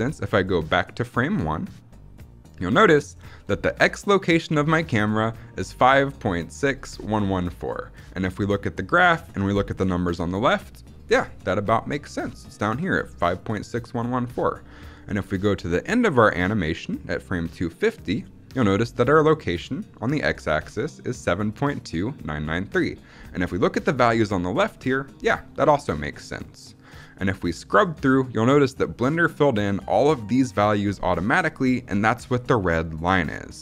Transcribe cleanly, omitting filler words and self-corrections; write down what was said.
If I go back to frame 1, you'll notice that the X location of my camera is 5.6114. And if we look at the graph and we look at the numbers on the left, yeah, that about makes sense. It's down here at 5.6114. And if we go to the end of our animation at frame 250, you'll notice that our location on the X-axis is 7.2993. And if we look at the values on the left here, yeah, that also makes sense. And if we scrub through, you'll notice that Blender filled in all of these values automatically, and that's what the red line is.